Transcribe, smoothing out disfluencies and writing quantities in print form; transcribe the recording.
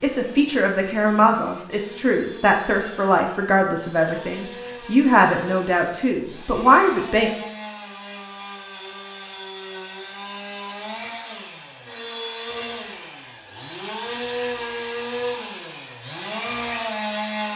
It's a feature of the Karamazovs, it's true, that thirst for life regardless of everything. You have it, no doubt, too. But why is it banned?